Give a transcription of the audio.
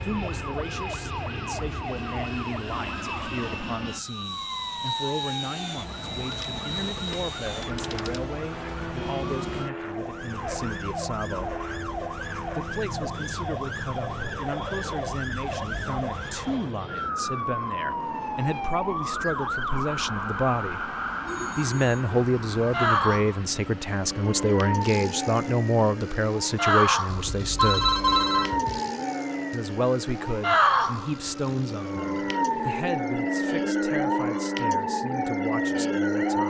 Two most voracious and insatiable man-eating lions appeared upon the scene, and for over 9 months waged an intermittent warfare against the railway and all those connected with it in the vicinity of Tsavo. The place was considerably cut up, and on closer examination we found that 2 lions had been there, and had probably struggled for possession of the body. These men, wholly absorbed in the grave and sacred task in which they were engaged, thought no more of the perilous situation in which they stood. As well as we could, and heaped stones on them. The head, with its fixed, terrified stare, seemed to watch us all the time.